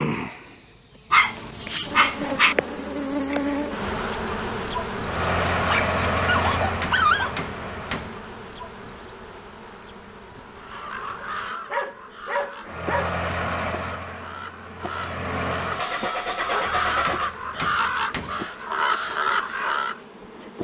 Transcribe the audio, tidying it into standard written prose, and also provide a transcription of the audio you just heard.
(no speech)